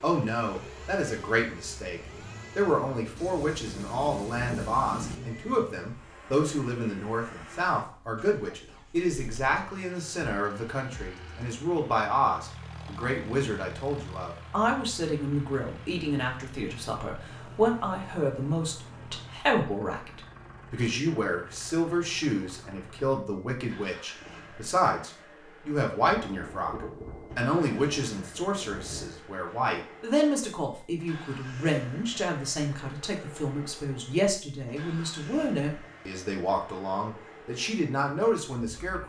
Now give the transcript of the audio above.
Oh no, that is a great mistake. There were only 4 witches in all the land of Oz, and 2 of them, those who live in the north and south, are good witches. It is exactly in the center of the country and is ruled by Oz, the great wizard I told you of. I was sitting in the grill, eating an after-theater supper, when I heard the most terrible racket. Because you wear silver shoes and have killed the wicked witch. Besides, you have white in your frock, and only witches and sorceresses wear white. Then, Mr. Koff, if you could arrange to have the same kind of take the film exposed yesterday when Mr. Werner... As they walked along, that she did not notice when the scarecrow